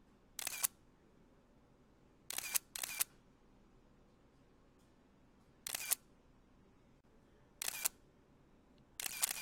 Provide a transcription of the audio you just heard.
(no speech)